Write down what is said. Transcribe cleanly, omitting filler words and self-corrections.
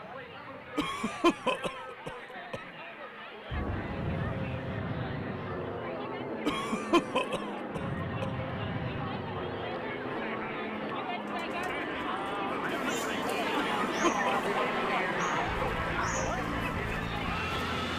(no speech)